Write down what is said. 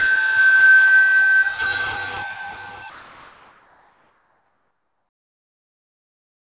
(no speech)